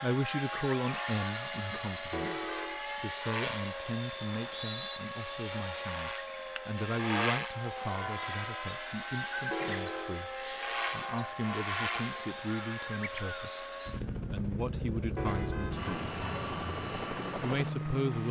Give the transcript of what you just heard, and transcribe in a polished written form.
I wish you to call on M in confidence, to say I intend to make her an offer of my hand, and that I will write to her father to that effect the instant I am free, and ask him whether he thinks it really to any purpose, and what he would advise me to do. You may suppose with